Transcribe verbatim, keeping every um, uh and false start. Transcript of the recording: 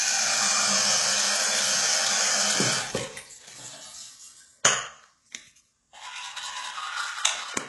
(no speech)